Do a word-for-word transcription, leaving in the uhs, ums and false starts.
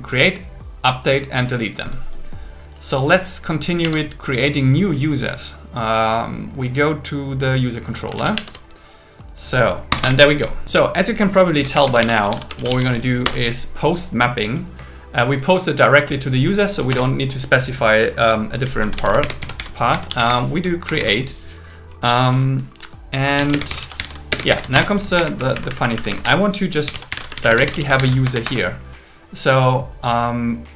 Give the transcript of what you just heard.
create, update and delete them. So let's continue with creating new users. Um, we go to the user controller. So, and there we go. So as you can probably tell by now, what we're going to do is post mapping. Uh, we post it directly to the user, so we don't need to specify um, a different part, path. Um, we do create. Um, and yeah, now comes the, the, the funny thing. I want to just directly have a user here. So um,